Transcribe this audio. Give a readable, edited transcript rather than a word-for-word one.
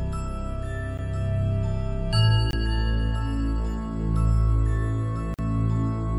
(no speech)